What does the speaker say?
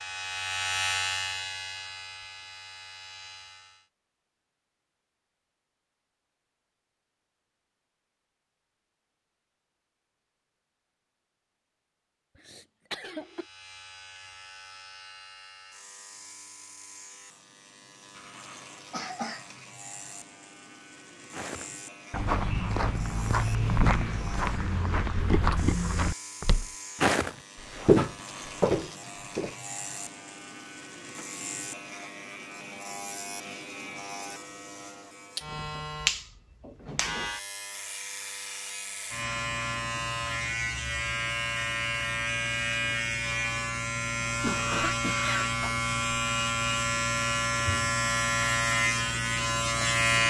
(no speech)